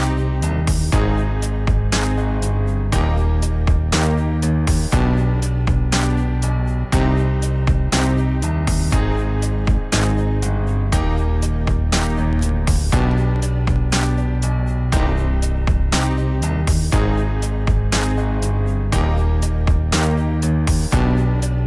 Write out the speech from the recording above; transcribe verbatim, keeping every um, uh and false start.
(no speech)